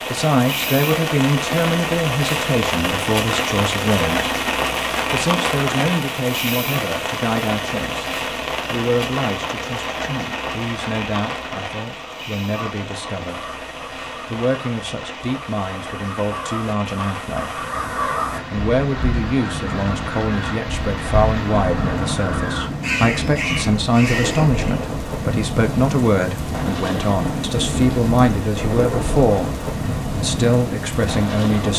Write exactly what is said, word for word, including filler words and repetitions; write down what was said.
Besides, there would have been interminable hesitation before this choice of lanes, but since there was no indication whatever to guide our choice, we were obliged to trust chance. These, no doubt, I thought, will never be discovered. The working of such deep mines would involve too large an outlay, and where would be the use as long as coal is yet spread far and wide near the surface? I expected some signs of astonishment, but he spoke not a word and went on, just as feeble-minded as you were before, and still expressing only despair.